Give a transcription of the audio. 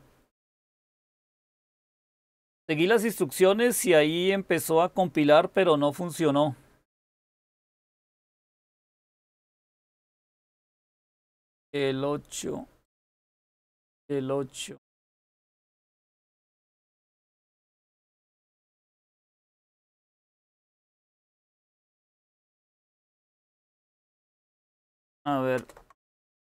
Seguí las instrucciones y ahí empezó a compilar, pero no funcionó. El 8. A ver.